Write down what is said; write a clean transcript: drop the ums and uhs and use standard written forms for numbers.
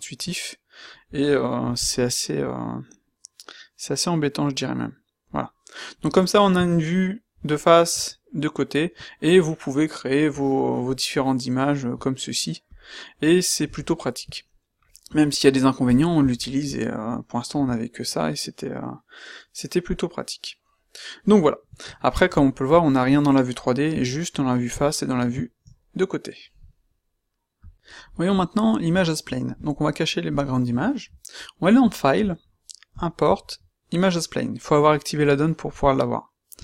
intuitif, et c'est assez embêtant, je dirais même. Voilà. Donc comme ça, on a une vue de face, de côté, et vous pouvez créer vos différentes images comme ceci, et c'est plutôt pratique. Même s'il y a des inconvénients, on l'utilise, et pour l'instant on n'avait que ça, et c'était plutôt pratique. Donc voilà. Après, comme on peut le voir, on n'a rien dans la vue 3D, juste dans la vue face et dans la vue de côté. Voyons maintenant Image as Plane. Donc on va cacher les backgrounds d'images. On va aller en File, Import, Image as Plane. Il faut avoir activé l'add-on pour pouvoir l'avoir.